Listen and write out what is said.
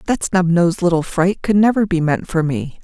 That snub-nosed little fright could never be meant for me.